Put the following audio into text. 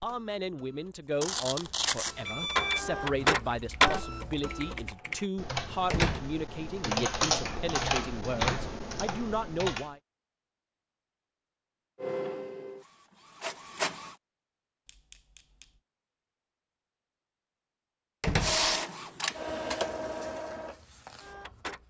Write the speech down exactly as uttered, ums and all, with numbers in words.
Are men and women to go on forever, separated by this possibility into two hardly communicating and yet interpenetrating worlds? I do not know why.